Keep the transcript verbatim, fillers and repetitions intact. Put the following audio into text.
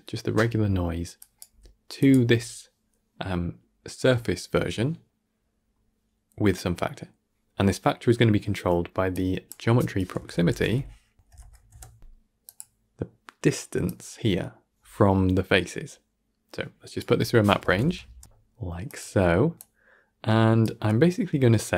just the regular noise, to this um, surface version with some factor. And this factor is going to be controlled by the geometry proximity, the distance here from the faces. So let's just put this through a map range like so. And I'm basically going to say